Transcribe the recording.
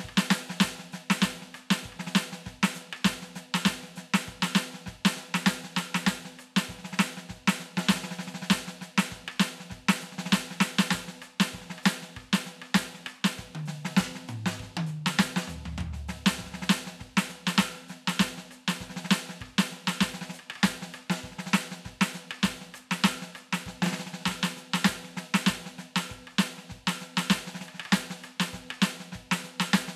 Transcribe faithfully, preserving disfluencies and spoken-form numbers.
(no speech)